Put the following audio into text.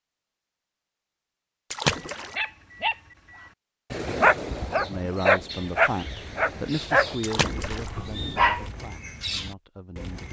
may arise from the fact that Mr. Squeers is a representative of a class and not of an individual.